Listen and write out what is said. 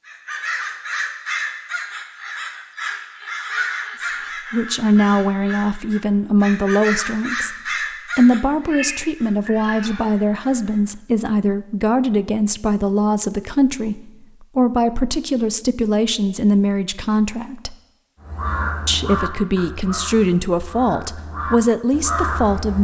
which are now wearing off even among the lowest ranks, and the barbarous treatment of wives by their husbands is either guarded against by the laws of the country or by particular stipulations in the marriage contract, which, if it could be construed into a fault, was at least the fault of